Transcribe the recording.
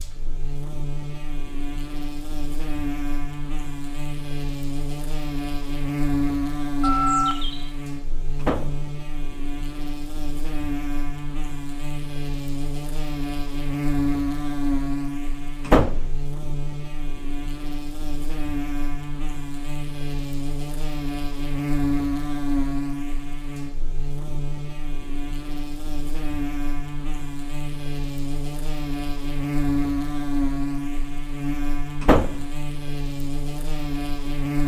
(no speech)